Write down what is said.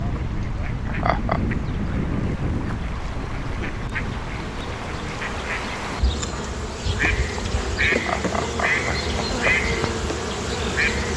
(no speech)